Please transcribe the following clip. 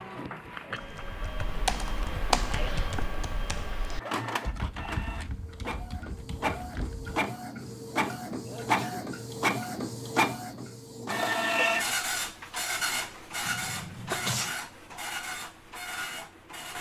(no speech)